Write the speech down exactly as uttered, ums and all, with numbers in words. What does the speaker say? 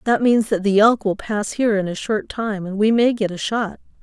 That means that the elk will pass here in a short time, and we may get a shot.